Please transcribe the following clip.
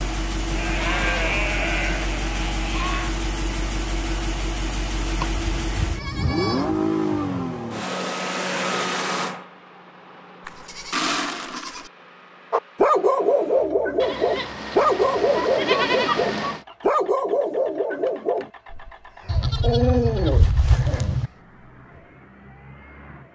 (no speech)